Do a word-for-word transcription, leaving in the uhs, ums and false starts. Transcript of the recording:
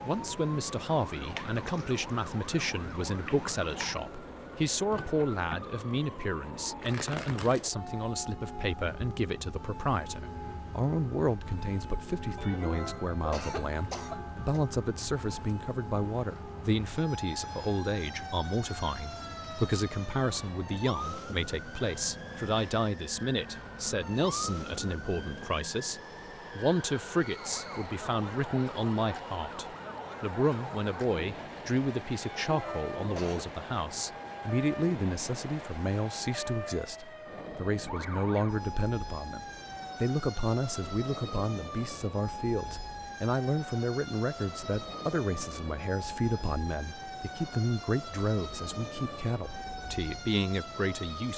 Once when Mister Harvey, an accomplished mathematician, was in a bookseller's shop, he saw a poor lad of mean appearance enter and write something on a slip of paper and give it to the proprietor. Our own world contains but fifty-three million square miles of land, the balance of its surface being covered by water. The infirmities of old age are mortifying, because a comparison with the young may take place. "Should I die this minute," said Nelson at an important crisis, "want of frigates would be found written on my heart." Le Brun, when a boy, drew with a piece of charcoal on the walls of the house. Immediately the necessity for males ceased to exist. The race was no longer dependent upon them. They look upon us as we look upon the beasts of our fields, and I learned from their written records that other races of Mahars feed upon men. They keep them in great droves as we keep cattle. Being of greater use